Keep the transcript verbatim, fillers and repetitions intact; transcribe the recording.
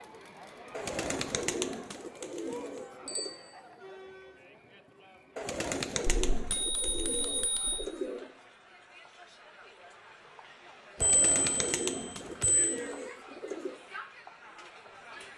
(no speech)